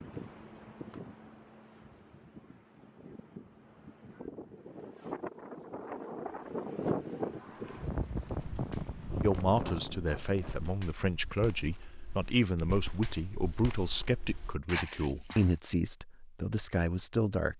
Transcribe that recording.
Your martyrs to their faith among the French clergy, not even the most witty or brutal skeptic could ridicule. It ceased, though the sky was still dark.